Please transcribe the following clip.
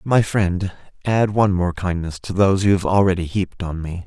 My friend, add one more kindness to those you have already heaped on me.